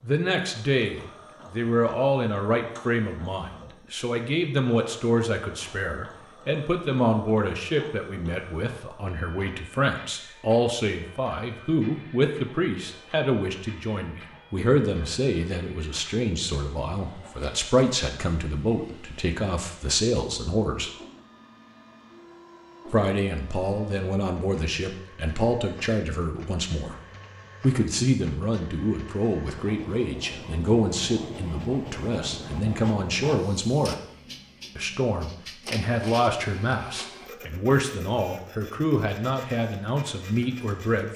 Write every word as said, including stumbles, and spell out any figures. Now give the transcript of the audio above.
The next day, they were all in a right frame of mind, so I gave them what stores I could spare and put them on board a ship that we met with on her way to France, all save five who, with the priest, had a wish to join me. We heard them say that it was a strange sort of isle, for that sprites had come to the boat to take off the sails and oars. Friday and Paul then went on board the ship, and Paul took charge of her once more. We could see them run to and fro with great rage, then go and sit in the boat to rest, and then come on shore once more. A storm, and had lost her mast, and worse than all, her crew had not had an ounce of meat or bread